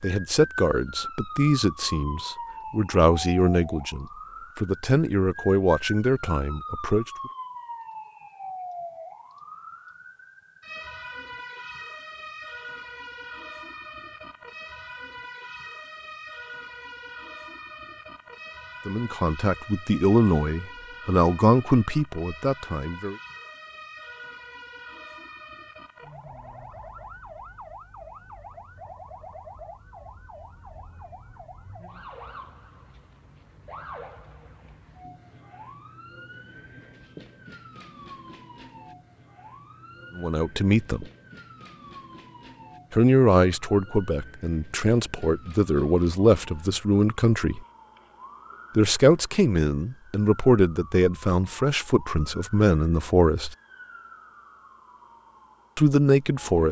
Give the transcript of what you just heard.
They had set guards, but these, it seems, were drowsy or negligent, for the 10 Iroquois watching their time approached. Them in contact with the Illinois, an Algonquin people at that time very. Went out to meet them. Turn your eyes toward Quebec and transport thither what is left of this ruined country. Their scouts came in and reported that they had found fresh footprints of men in the forest. Through the naked forest